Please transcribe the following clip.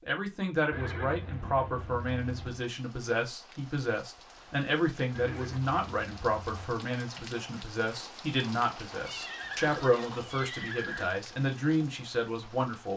Everything that it was right and proper for a man in his position to possess, he possessed, and everything that it was not right and proper for a man in his position to possess, he did not possess. Chaperone was the first to be hypnotized, and the dream, she said, was wonderful,